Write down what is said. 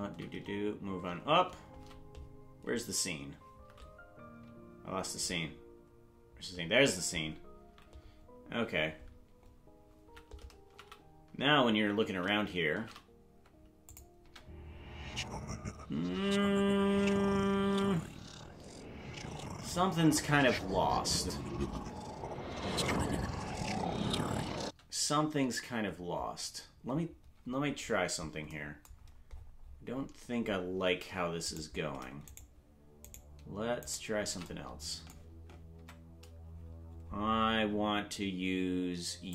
Move on up. Where's the scene? I lost the scene. Where's the scene? There's the scene. Okay. Now when you're looking around here... something's kind of lost. Something's kind of lost. Let me try something here. I don't think I like how this is going. Let's try something else. I want to use